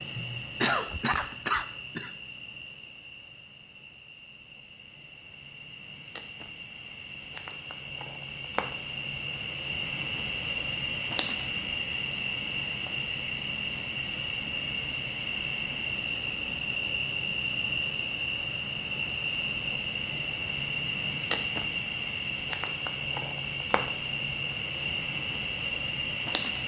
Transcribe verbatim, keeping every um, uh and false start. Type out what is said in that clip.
(no speech)